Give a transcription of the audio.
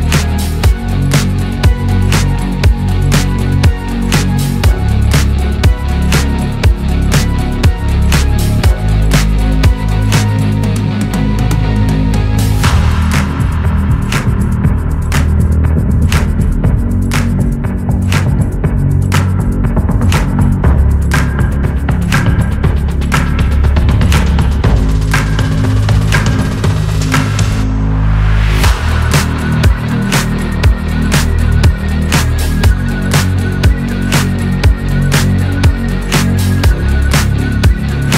(no speech)